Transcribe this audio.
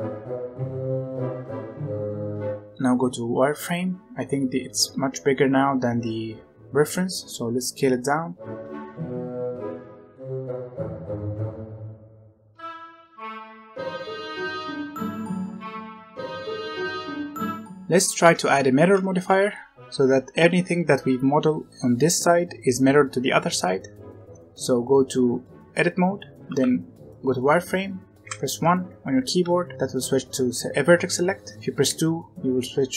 Now go to wireframe. I think it's much bigger now than the reference, so let's scale it down. Let's try to add a mirror modifier so that anything that we've modeled on this side is mirrored to the other side. So go to edit mode, then go to wireframe, press 1 on your keyboard, that will switch to a vertex select. If you press 2, you will switch